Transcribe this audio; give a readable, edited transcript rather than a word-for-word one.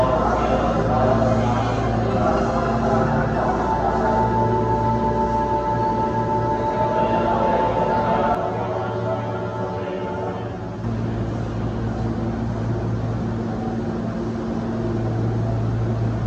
(no speech)